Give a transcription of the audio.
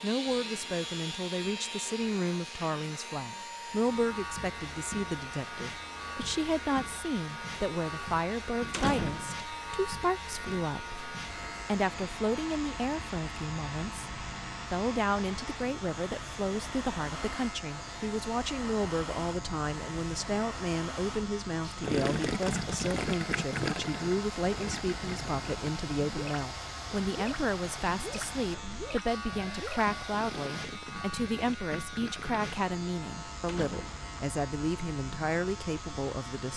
No word was spoken until they reached the sitting room of Tarling's flat. Milburgh expected to see the detective, but she had not seen that where the fire burned brightest, 2 sparks flew up, and after floating in the air for a few moments, fell down into the great river that flows through the heart of the country. He was watching Milburgh all the time, and when the stout man opened his mouth to yell, he thrust a silk handkerchief, which he drew with lightning speed from his pocket, into the open mouth. When the Emperor was fast asleep, the bed began to crack loudly, and to the Empress each crack had a meaning. A little, as I believe him entirely capable of the